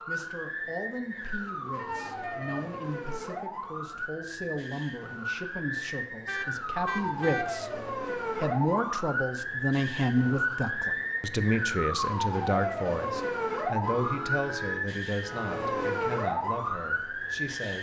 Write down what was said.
Mr. Alden P. Ritz, known in Pacific Coast wholesale lumber and shipping circles as Cappy Ritz, had more troubles than a hen with duckling. Demetrius into the dark forest, and though he tells her that he does not and cannot love her, she says